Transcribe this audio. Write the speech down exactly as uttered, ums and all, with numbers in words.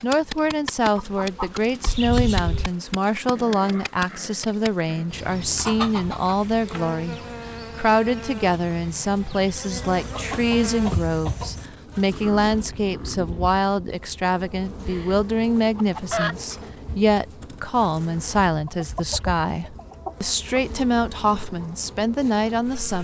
northward and southward the great snowy mountains marshaled along the axis of the range are seen in all their glory, crowded together in some places like trees in groves, making landscapes of wild, extravagant, bewildering magnificence, yet calm and silent as the sky. Straight to Mount Hoffmann, spend the night on the summit